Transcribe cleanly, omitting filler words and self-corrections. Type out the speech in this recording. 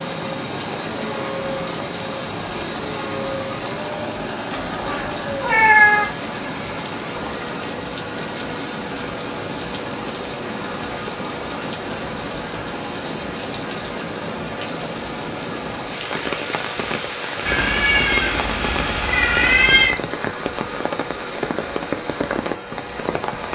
(no speech)